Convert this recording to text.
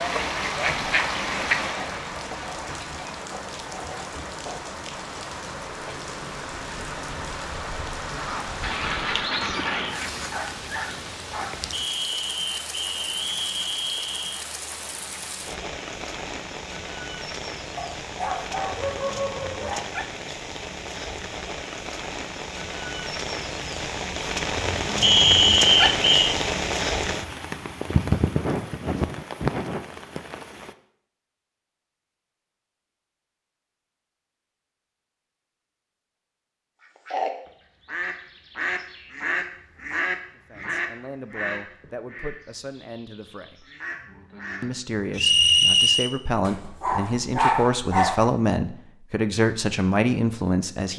And land a blow that would put a sudden end to the fray. Mysterious, not to say repellent, and his intercourse with his fellow men could exert such a mighty influence as he